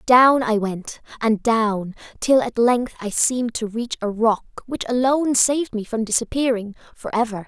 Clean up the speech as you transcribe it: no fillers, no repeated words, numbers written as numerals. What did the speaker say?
Down I went, and down, till at length I seemed to reach a rock which alone saved me from disappearing forever.